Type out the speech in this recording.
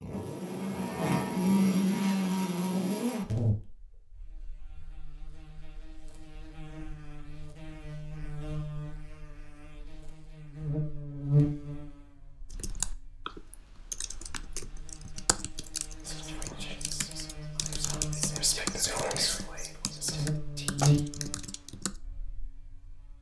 Respect the